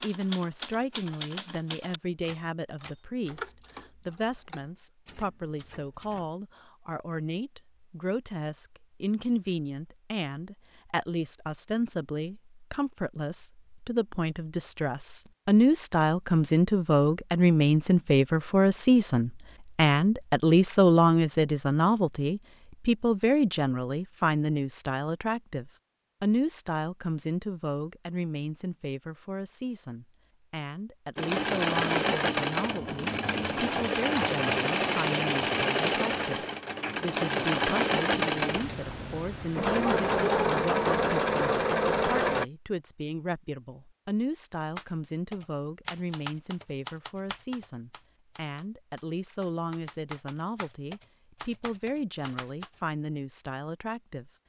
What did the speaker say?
Even more strikingly than the everyday habit of the priest, the vestments, properly so called, are ornate, grotesque, inconvenient, and, at least ostensibly, comfortless to the point of distress. A new style comes into vogue and remains in favor for a season, and, at least so long as it is a novelty, people very generally find the new style attractive. A new style comes into vogue and remains in favor for a season, and, at least so long as it is a novelty, people very generally find the new style attractive. This is due partly to the relief it affords in dealing partly to its being reputable. A new style comes into vogue and remains in favor for a season, and, at least so long as it is a novelty, people very generally find the new style attractive.